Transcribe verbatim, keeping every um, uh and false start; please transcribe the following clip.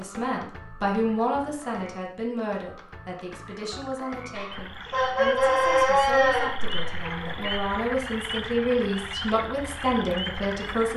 This man, by whom one of the Senate had been murdered, that the expedition was undertaken, and its success was so acceptable to them that Morano was instantly released, notwithstanding the political